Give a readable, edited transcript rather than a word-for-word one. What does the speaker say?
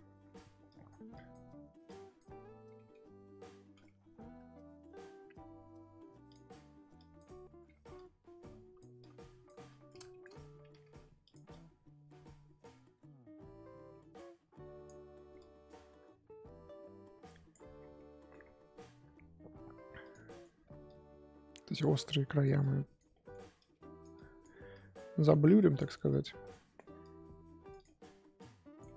Эти острые края мы заблюрим, так сказать.